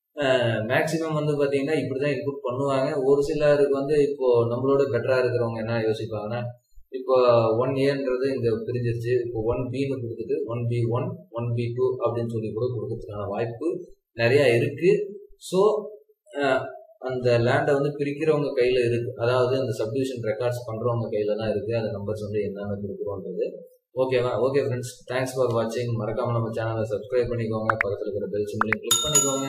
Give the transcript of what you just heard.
Maximum வந்து பார்த்தீங்கன்னா இப்படி தான் இன்புட் பண்ணுவாங்க. ஒரு சிலருக்கு வந்து இப்போ நம்மளோட பெட்டராக இருக்கிறவங்க என்ன யோசிப்பாங்கன்னா, இப்போ 1Aன்றது இங்கே பிரிஞ்சிருச்சு, இப்போ 1Bன்னு கொடுத்துட்டு 1B1 1B2 அப்படின்னு சொல்லி கூட கொடுக்கறதுக்கான வாய்ப்பு நிறையா இருக்குது. ஸோ அந்த லேண்டை வந்து பிரிக்கிறவங்க கையில் இருக்குது, அதாவது அந்த சப்டிவிஷன் ரெக்கார்ட்ஸ் பண்ணுறவங்க கையில் தான் இருக்குது. அந்த நம்பர்ஸ் வந்து என்னென்ன கொடுக்குறோன்றது. ஓகேவா? ஓகே ஃப்ரெண்ட்ஸ், தேங்க்ஸ் ஃபார் வாட்சிங். மறக்காமல் நம்ம சேனலை சப்ஸ்கிரைப் பண்ணிக்கோங்க, பக்கத்தில் இருக்கிற பெல் சிம்பிளையும் கிளிக் பண்ணிக்கோங்க.